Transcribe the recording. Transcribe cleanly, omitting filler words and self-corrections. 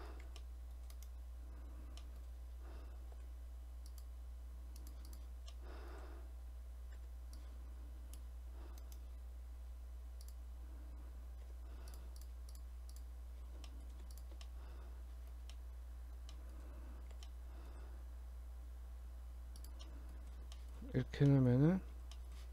이렇게 해놓으면은